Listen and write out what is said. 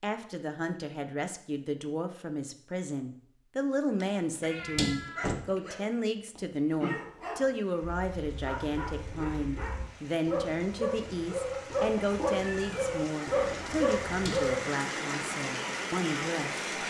After the hunter had rescued the dwarf from his prison, the little man said to him, "Go 10 leagues to the north till you arrive at a gigantic pine. Then turn to the east and go 10 leagues more till you come to a black castle. One breath